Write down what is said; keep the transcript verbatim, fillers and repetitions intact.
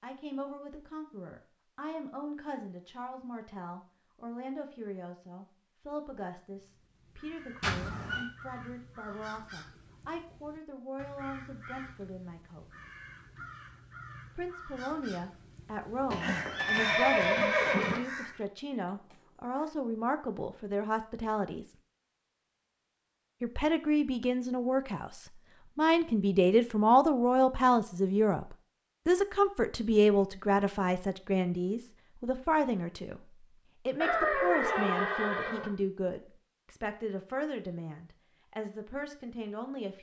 I came over with the Conqueror. I am own cousin to Charles Martel, Orlando Furioso, Philip Augustus, Peter the Cruel, and Frederick Barbarossa. I quartered the royal arms of Brentford in my coat. Prince Polonia at Rome, and his brother, the Duke of Strachino, are also remarkable for their hospitalities. Your pedigree begins in a workhouse. Mine can be dated from all the royal palaces of Europe. It is a comfort to be able to gratify such grandees with a farthing or two. It makes the poorest man feel that he can do good. Expected a further demand, as the purse contained only a